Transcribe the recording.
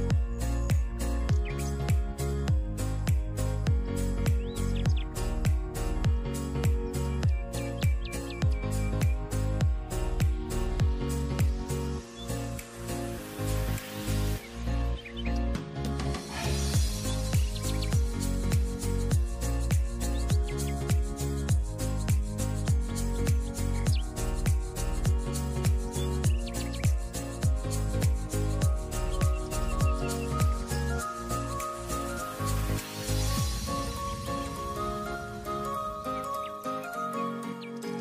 (no speech)